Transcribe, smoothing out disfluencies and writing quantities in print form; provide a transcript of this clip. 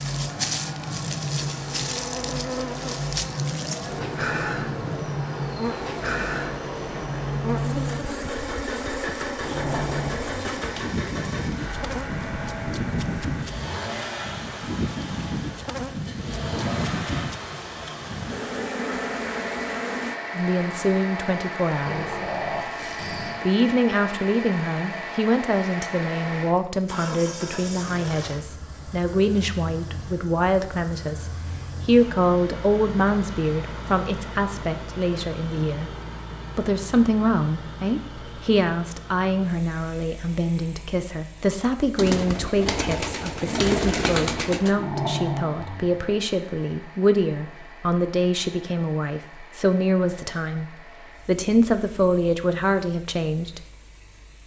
In the ensuing 24 hours. The evening after leaving her, he went out into the lane and walked and pondered between the high hedges, now greenish-white with wild clematis, here called Old Man's Beard from its aspect later in the year. "But there's something wrong, eh?" he asked, eyeing her narrowly and bending to kiss her. The sappy green twig tips of the season's growth would not, she thought, be appreciably woodier on the day she became a wife, so near was the time. The tints of the foliage would hardly have changed.